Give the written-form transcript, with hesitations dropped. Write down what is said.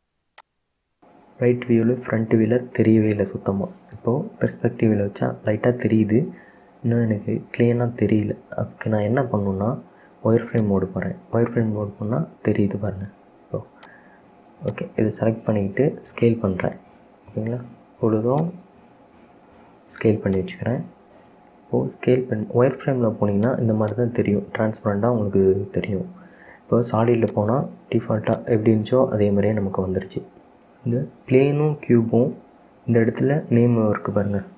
Right வியூவில் front வியூவில் தெரியவே இல்லை சுத்தமாக. இப்போது பெர்ஸ்பெக்டிவில் வச்சா லைட்டாக தெரியுது, இன்னும் எனக்கு க்ளீனாக தெரியல. அதுக்கு நான் என்ன பண்ணணுன்னா ஒயர் ஃப்ரேம் மோடு போகிறேன். ஒயர் ஃப்ரேம் மோடு பண்ணால் தெரியுது பாருங்கள். இப்போது ஓகே, இதை செலக்ட் பண்ணிக்கிட்டு ஸ்கேல் பண்ணுறேன். ஓகேங்களா, பொழுதும் ஸ்கேல் பண்ணி வச்சுக்கிறேன். இப்போது ஸ்கேல் பண்ணி ஒயர் ஃப்ரேமில் போனீங்கன்னா இந்த மாதிரி தான் தெரியும், ட்ரான்ஸ்பரண்ட்டாக உங்களுக்கு தெரியும். இப்போ சாலிடில் போனால் டிஃபால்ட்டாக எப்படி இருந்துச்சோ அதே மாதிரியே நமக்கு வந்துருச்சு. இந்த பிளேனும் க்யூபும் இந்த இடத்துல நேம் இருக்குது பாருங்கள்,